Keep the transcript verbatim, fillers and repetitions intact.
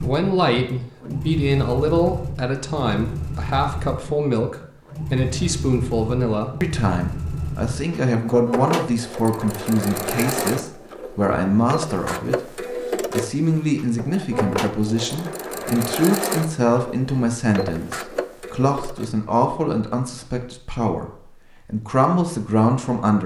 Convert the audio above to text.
When light, beat in a little at a time, a half cupful milk, and a teaspoonful vanilla. Every time, I think I have got one of these four confusing cases where I'm master of it. The seemingly insignificant preposition intrudes itself into my sentence, clothed with an awful and unsuspected power, and crumbles the ground from under